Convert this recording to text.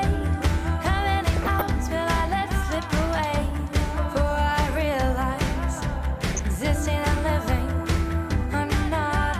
(no speech)